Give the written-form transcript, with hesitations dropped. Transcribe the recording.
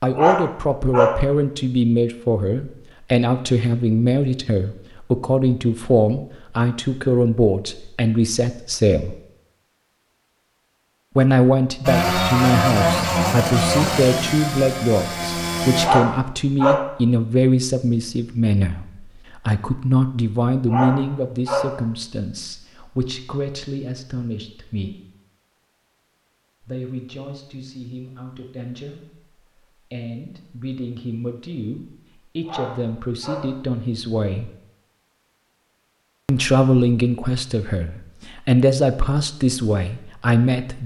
I ordered proper apparel to be made for her, and after having married her, according to form, I took her on board and we set sail. When I went back to my house, I perceived there 2 black dogs, which came up to me in a very submissive manner. I could not divine the meaning of this circumstance, which greatly astonished me. They rejoiced to see him out of danger, and, bidding him adieu, each of them proceeded on his way, traveling in quest of her. And as I passed this way, I met